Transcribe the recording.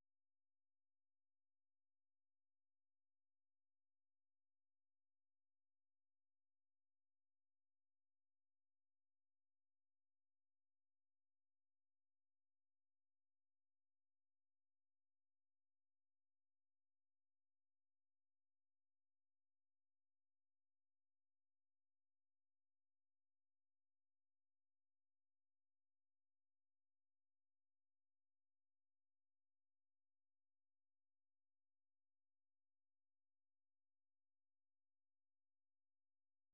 (no speech)